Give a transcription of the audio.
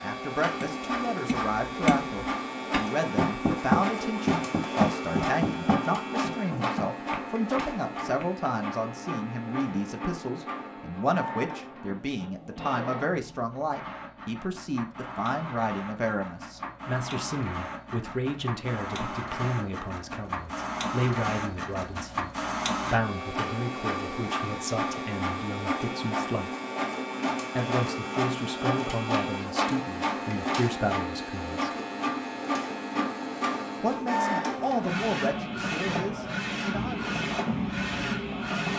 After breakfast 2 letters arrived for Athos. He read them with profound attention, whilst D'Artagnan could not restrain himself from jumping up several times on seeing him read these epistles, in one of which, there being at the time a very strong light, he perceived the fine writing of Aramis. Master Simeon, with rage and terror depicted plainly upon his countenance, lay writhing at Robin's feet, bound with the very cord with which he had sought to end young Fitzooth's life. At once the forester sprang upon Robin in a stupor, and the fierce battle was commenced. "What makes me all the more wretched, sir, is, that I was